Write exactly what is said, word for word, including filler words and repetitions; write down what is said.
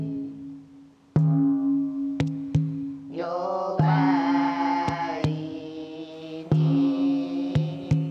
(no speech)